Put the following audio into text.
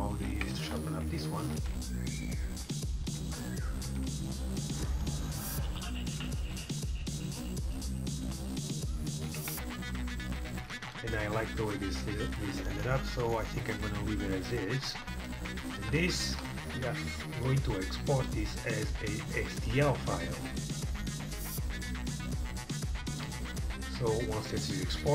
I'm going to use to sharpen up this one. And I like the way this ended up, so I think I'm going to leave it as is. And this, we are going to export this as a STL file. So once this is exported,